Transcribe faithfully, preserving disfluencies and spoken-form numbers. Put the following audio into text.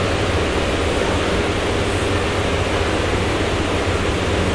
(no speech)